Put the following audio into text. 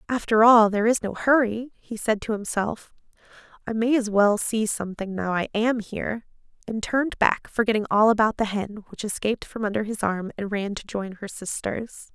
After all, there is no hurry, he said to himself. I may as well see something now I am here, and turned back, forgetting all about the hen, which escaped from under his arm and ran to join her sisters.